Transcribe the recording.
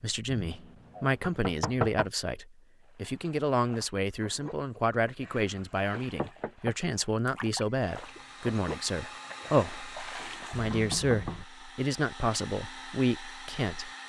Mr. Jimmy, my company is nearly out of sight. If you can get along this way through simple and quadratic equations by our meeting, your chance will not be so bad. Good morning, sir. Oh, my dear sir, it is not possible. We can't.